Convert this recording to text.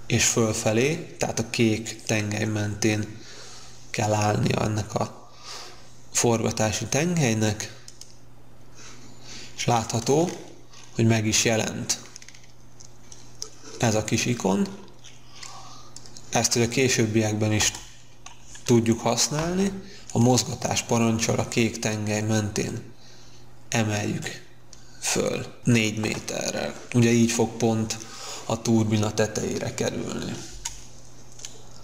és fölfelé, tehát a kék tengely mentén kell állnia ennek a forgatási tengelynek, és látható, hogy meg is jelent ez a kis ikon. Ezt a későbbiekben is tudjuk használni. A mozgatás parancsal a kék tengely mentén emeljük föl 4 méterrel. Ugye így fog pont a turbina tetejére kerülni.